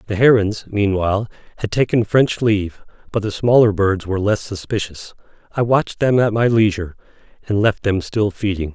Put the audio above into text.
The herons, meanwhile, had taken French leave, but the smaller birds were less suspicious. I watched them at my leisure, and left them still feeding.